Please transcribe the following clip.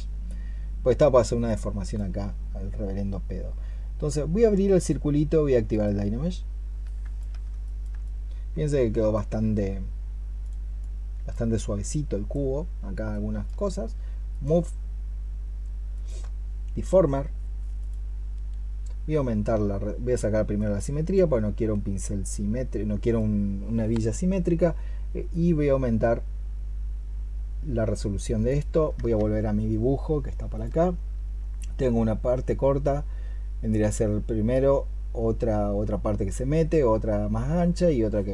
Pues estaba por hacer una deformación acá, al reverendo pedo. Entonces voy a abrir el circulito, voy a activar el Dynamesh. Fíjense que quedó bastante suavecito el cubo. Acá algunas cosas. Move. Deformer. Voy a aumentarla. Voy a sacar primero la simetría porque no quiero un pincel simétrico, no quiero una villa simétrica. Y voy a aumentar la resolución de esto. Voy a volver a mi dibujo que está por acá. Tengo una parte corta, vendría a ser el primero, otra parte que se mete, otra más ancha y otra que